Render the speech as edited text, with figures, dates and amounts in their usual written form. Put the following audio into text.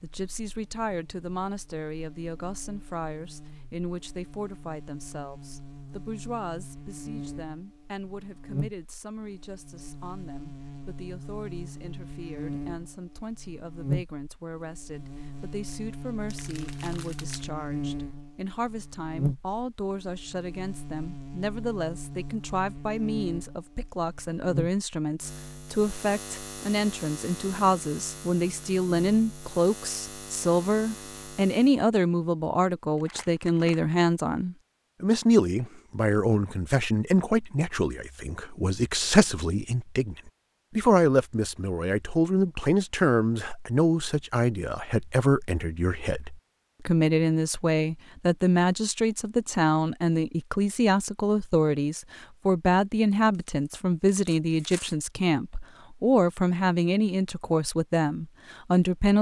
The gypsies retired to the monastery of the Augustin friars, in which they fortified themselves. The bourgeois besieged them and would have committed summary justice on them, but the authorities interfered, and some 20 of the vagrants were arrested, but they sued for mercy and were discharged. In harvest time, all doors are shut against them. Nevertheless, they contrived by means of picklocks and other instruments to effect an entrance into houses, when they steal linen, cloaks, silver, and any other movable article which they can lay their hands on. Miss Neely, by her own confession, and quite naturally, I think, was excessively indignant. Before I left Miss Milroy, I told her in the plainest terms no such idea had ever entered your head. Committed in this way, that the magistrates of the town and the ecclesiastical authorities forbade the inhabitants from visiting the Egyptians' camp, or from having any intercourse with them, under penalty